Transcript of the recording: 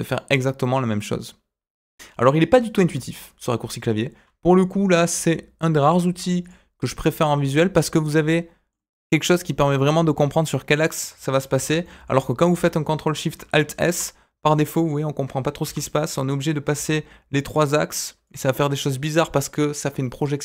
de faire exactement la même chose. Alors il n'est pas du tout intuitif, ce raccourci clavier. Pour le coup, là, c'est un des rares outils que je préfère en visuel parce que vous avez quelque chose qui permet vraiment de comprendre sur quel axe ça va se passer, alors que quand vous faites un CTRL-SHIFT-ALT-S, par défaut, vous voyez, on ne comprend pas trop ce qui se passe, on est obligé de passer les 3 axes, et ça va faire des choses bizarres parce que ça fait une projection